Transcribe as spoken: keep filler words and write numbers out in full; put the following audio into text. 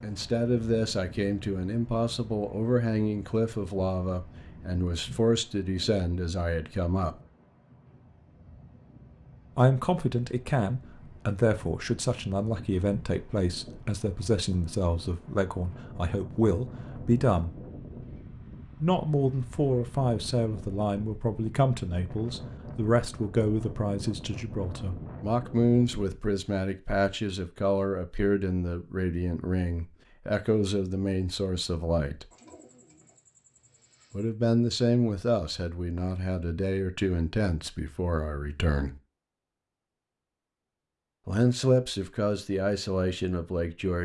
Instead of this, I came to an impossible overhanging cliff of lava and was forced to descend as I had come up. I am confident it can, and therefore should such an unlucky event take place, as their possessing themselves of Leghorn I hope will, be done. Not more than four or five sail of the line will probably come to Naples, the rest will go with the prizes to Gibraltar. Mock moons with prismatic patches of colour appeared in the radiant ring, echoes of the main source of light. Would have been the same with us had we not had a day or two in tents before our return. Landslips have caused the isolation of Lake George